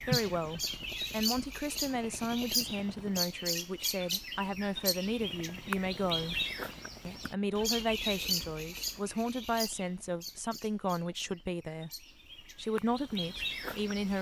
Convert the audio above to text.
Very well. And Monte Cristo made a sign with his hand to the notary, which said, I have no further need of you, you may go. Amid all her vacation joys, was haunted by a sense of something gone which should be there. She would not admit, even in her